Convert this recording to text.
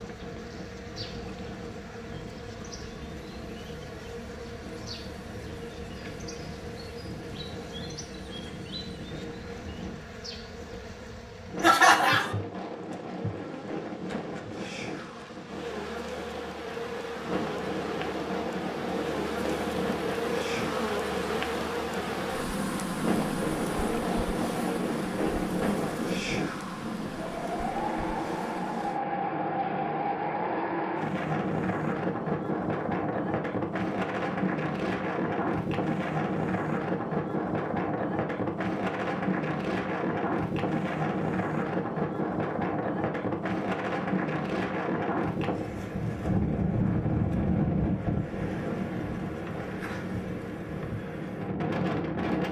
(no speech)